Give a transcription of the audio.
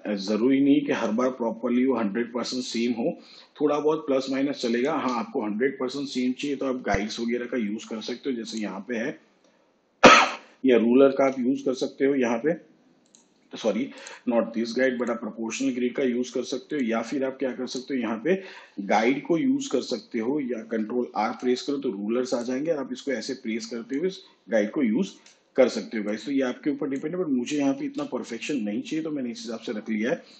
ज़रूरी नहीं कि हर बार प्रॉपरली वो 100% सेम हो, थोड़ा बहुत प्लस माइनस चलेगा। हाँ, आपको 100% सेम चाहिए तो आप गाइड्स वगैरह का यूज़ कर सकते हो, जैसे यहाँ पे है, या रूलर का आप यूज़ कर सकते हो यहाँ पे, sorry not this guide but आप प्रोपोर्शनल ग्रिड का यूज़ कर सकते हो, या फिर आप क्या कर सकते हो यहाँ पे गाइड को यूज़ कर सकते हो, या कंट्रोल R प्रेस करो तो रूलर्स आ जाएंगे, आप इसको ऐसे प्रेस करते हुए गाइड को यूज़ कर सकते हो गाइस। तो ये आपके ऊपर डिपेंड है, बट मुझे यहाँ पे इतना परफेक्शन नहीं चाहिए तो मैंने इस हिसाब से रख लिया है।